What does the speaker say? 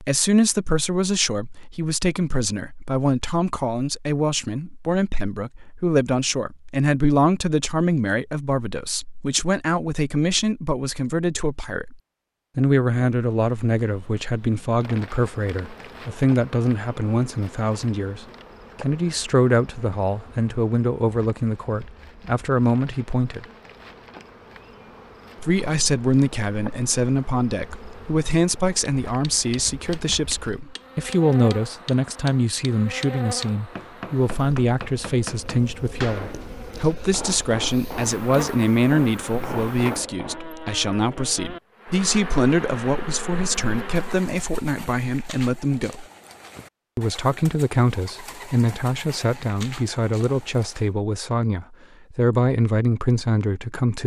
As soon as the purser was ashore, he was taken prisoner by one Tom Collins, a Welshman born in Pembroke, who lived on shore, and had belonged to the charming Mary of Barbados, which went out with a commission but was converted to a pirate. Then we were handed a lot of negative which had been fogged in the perforator, a thing that doesn't happen once in 1,000 years. Kennedy strode out to the hall, then to a window overlooking the court. After a moment he pointed. 3, I said, were in the cabin, and 7 upon deck, who with handspikes and the armed seas secured the ship's crew. If you will notice, the next time you see them shooting a scene, you will find the actors' faces tinged with yellow. Hope this discretion, as it was in a manner needful, will be excused. I shall now proceed. These he plundered of what was for his turn, kept them a fortnight by him, and let them go. He was talking to the Countess, and Natasha sat down beside a little chess table with Sonia, thereby inviting Prince Andrew to come too.